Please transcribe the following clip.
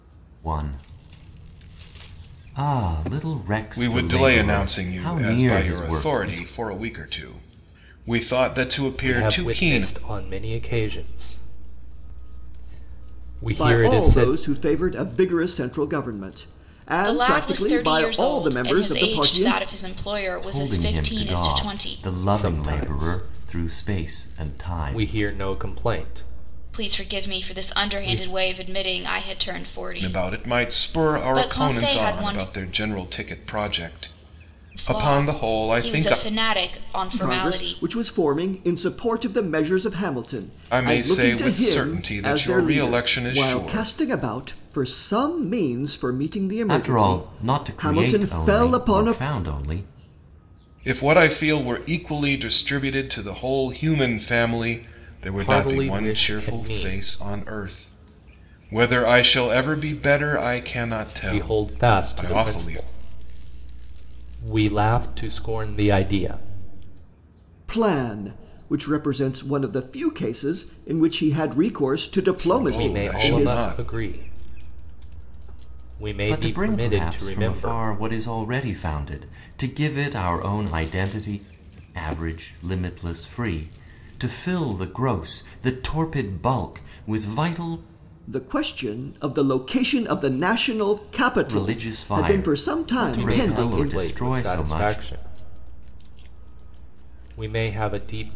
1. Ah, little Rex. We would delay announcing you as by your authority for a week or two. We thought that to appear too keen on many occasions. We hear it is said those who favored a vigorous central government, and practically by all the members of the party. That of his employer was as 15 as to 20. The loving laborer through space and time. We hear no complaint. Please forgive me for this underhanded way of admitting I had turned 40. About it might spur our opponents on about their general ticket project. Upon the whole, I think he was a fanatic on formality, which was forming in support of the measures of Hamilton. I may say with certainty that your re-election is sure. While casting about for some means for meeting the emergency, after all, not to create Hamilton only, fell upon or found only. If what I feel were equally distributed to the whole human family, there would not be one cheerful face on earth. Whether I shall ever be better, I cannot tell. We hold fast to the principle. We laugh to scorn the idea. Plan, which represents one of the few cases in which he had recourse to diplomacy. We may all of us agree. We may be permitted to remember from afar what is already founded, to give it our own identity, average, limitless, free, to fill the gross, the torpid bulk with vital. The question of the location of the national capital religious fire had been for some time pending in destroy so much. We may have a deep